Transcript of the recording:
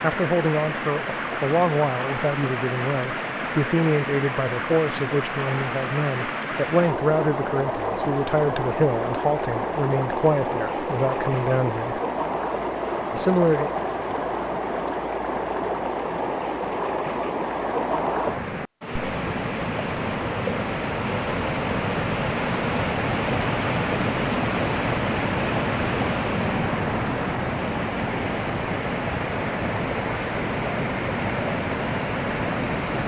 After holding on for a long while without either giving way, the Athenians, aided by their horse, of which they only had men, at length routed the Corinthians, who retired to the hill, and halting, remained quiet there, without coming down again.